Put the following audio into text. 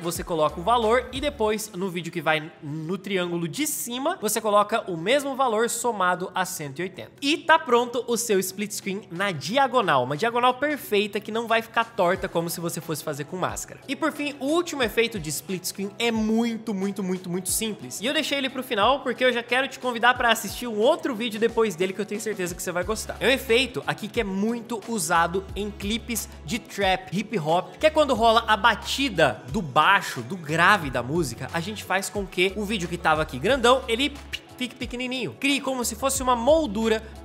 você coloca o valor e depois no vídeo que vai no triângulo de cima, você coloca o mesmo valor somado a 180. E tá pronto o seu split screen na diagonal, uma diagonal perfeita que não vai ficar torta como se você fosse fazer com máscara. E por fim, o último efeito de split screen é muito simples. E eu deixei ele pro final porque eu já quero te convidar para assistir um outro vídeo depois dele que eu tenho certeza que você vai gostar. É um efeito aqui que é muito usado em clipes de trap, hip hop, que é quando rola a batida do baixo, do grave da música, a gente faz com que o vídeo que tava aqui grandão, ele fique pequenininho. Crie como se fosse uma moldura